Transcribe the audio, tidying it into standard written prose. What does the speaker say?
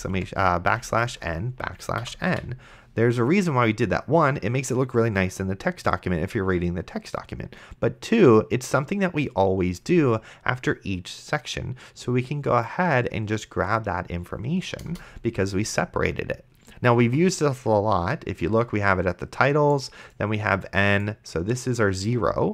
backslash n. There's a reason why we did that. One, it makes it look really nice in the text document if you're reading the text document. But two, it's something that we always do after each section. So we can go ahead and just grab that information because we separated it. Now we've used this a lot. If you look, we have it at the titles, then we have n. So this is our 0.